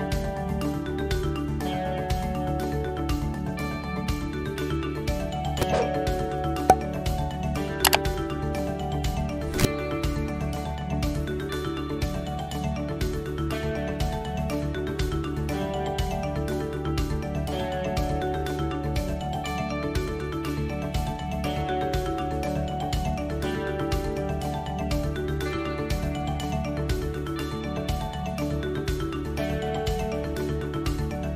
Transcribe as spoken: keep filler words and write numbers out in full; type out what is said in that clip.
(no speech)